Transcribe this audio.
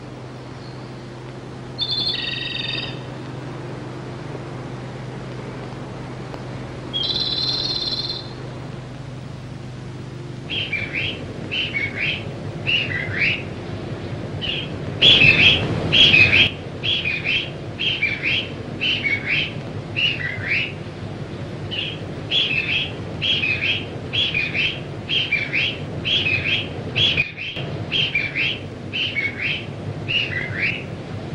(no speech)